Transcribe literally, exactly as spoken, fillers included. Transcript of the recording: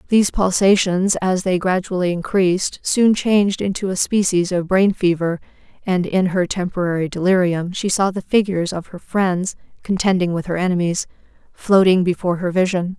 These pulsations, as they gradually increased, soon changed into a species of brain fever, and in her temporary delirium she saw the figures of her friends, contending with her enemies, floating before her vision.